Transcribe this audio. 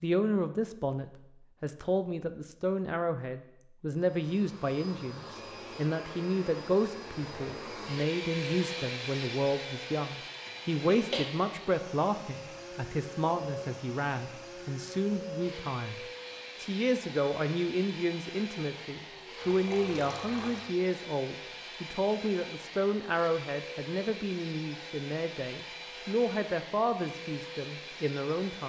The owner of this bonnet has told me that the stone arrowhead was never used by Indians, and that he knew that ghost people made and used them when the world was young. He wasted much breath laughing at his smartness as he ran, and soon grew tired. 2 years ago I knew Indians intimately who were nearly 100 years old, who told me that the stone arrowhead had never been in use in their day, nor had their fathers used them in their own time.